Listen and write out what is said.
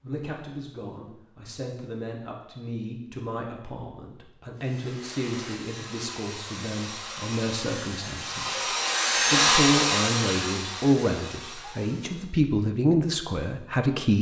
When the captain was gone, I sent for the men up to my apartment, and entered seriously into discourse with them on their circumstances. The tall iron railing was all round it, and each of the people living in the square had a key